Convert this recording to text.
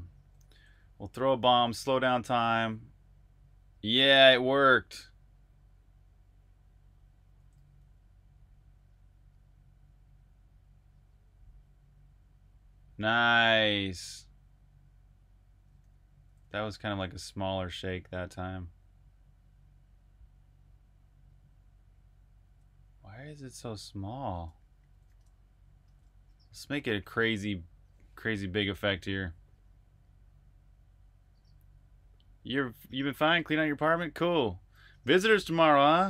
We'll throw a bomb, slow down time. Yeah, it worked. Nice. That was kind of like a smaller shake that time. Why is it so small? Let's make it a crazy big effect here. You've been fine? Clean out your apartment? Cool. Visitors tomorrow, huh?